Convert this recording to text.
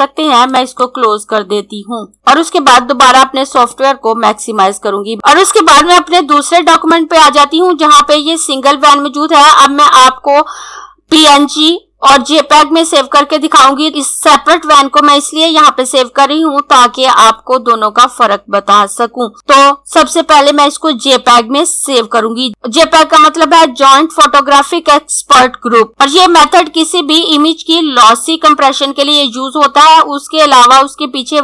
सकते हैं मैं इसको क्लोज कर देती हूँ और उसके बाद दोबारा अपने सॉफ्टवेयर को मैक्सिमाइज करूंगी और उसके बाद मैं अपने दूसरे डॉक्यूमेंट पे आ जाती हूँ जहाँ पे ये सिंगल वैन मौजूद है। अब मैं आपको PNG और JPEG में सेव करके दिखाऊंगी। इस सेपरेट वैन को मैं इसलिए यहाँ पे सेव कर रही हूँ ताकि आपको दोनों का फर्क बता सकूं। तो सबसे पहले मैं इसको JPEG में सेव करूंगी। JPEG का मतलब है जॉइंट फोटोग्राफिक एक्सपर्ट ग्रुप और ये मेथड किसी भी इमेज की लॉसी कंप्रेशन के लिए यूज होता है। उसके अलावा उसके पीछे